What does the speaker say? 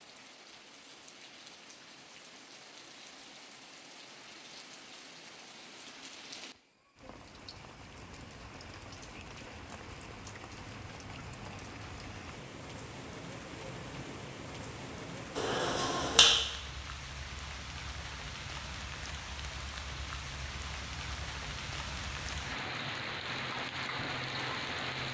(no speech)